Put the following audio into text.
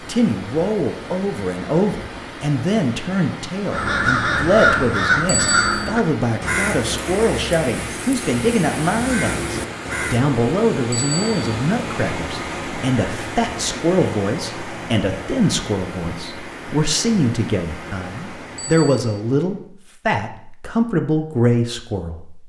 Timmy rolled over and over, and then turned tail and fled toward his nest, followed by a crowd of squirrels shouting, "Who's been digging up my nuts?" Down below there was a noise of nutcrackers, and a fat squirrel voice and a thin squirrel voice were singing together. There was a little, fat, comfortable gray squirrel